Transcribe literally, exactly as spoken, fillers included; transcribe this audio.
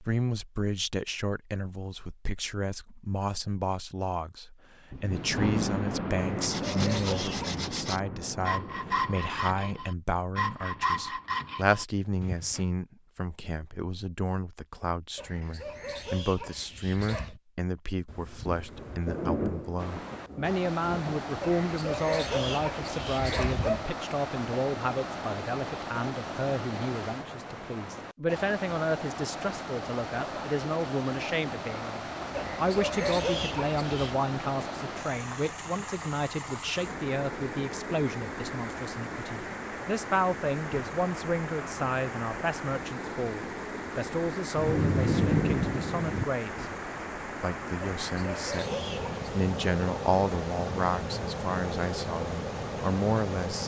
The stream was bridged at short intervals with picturesque moss-embossed logs, and the trees on its banks, leaning over from side to side, made high, embowering arches. Last evening, as seen from camp, it was adorned with a cloud streamer, and both the streamer and the peak were flushed in the open glow. Many a man who had reformed and resolved from a life of sobriety had been pitched off into old habits by the delicate hand of her whom he was anxious to please. But if anything on earth is distressful to look at, it is an old woman ashamed of being old. I wish to God we could lay under the wine casks of train, which, once ignited, would shake the earth with the explosion of this monstrous iniquity. This foul thing gives one swing to its scythe, and our best merchants fall. Their stores are sold, and they slink into dishonoured graves. Like the Yosemite Sentinel, and in general all the wall rocks, as far as I saw them, are more or less